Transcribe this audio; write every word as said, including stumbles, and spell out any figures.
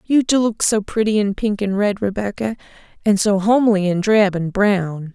You do look so pretty in pink and red, Rebecca, and so homely in drab and brown."